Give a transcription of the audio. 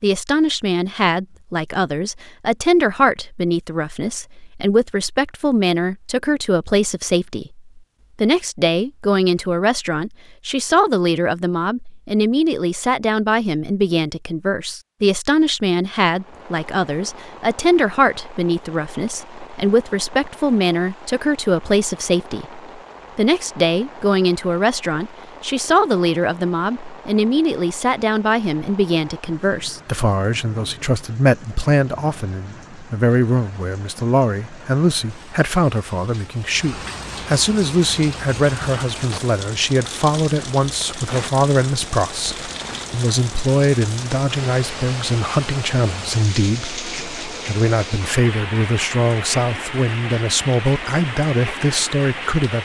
The astonished man had, like others, a tender heart beneath the roughness, and with respectful manner took her to a place of safety. The next day, going into a restaurant, she saw the leader of the mob and immediately sat down by him and began to converse. The astonished man had, like others, a tender heart beneath the roughness, and with respectful manner took her to a place of safety. The next day, going into a restaurant, she saw the leader of the mob and immediately sat down by him and began to converse. Defarge and those he trusted met and planned often in the very room where Mr. Lorry and Lucy had found her father making shoot. As soon as Lucy had read her husband's letter, she had followed at once with her father and Miss Pross, and was employed in dodging icebergs and hunting channels. Indeed, had we not been favored with a strong south wind and a small boat, I doubt if this story could have